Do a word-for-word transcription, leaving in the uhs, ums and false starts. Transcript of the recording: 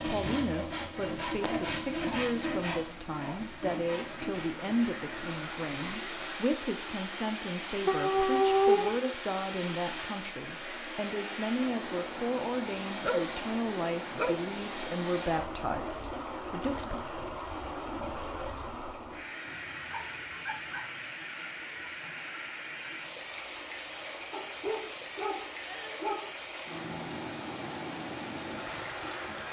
Paulinus, for the space of six years from this time, that is, till the end of the king's reign, with his consent and favor, preached the word of God in that country, and as many as were foreordained to eternal life believed and were baptized. The Duke spoke.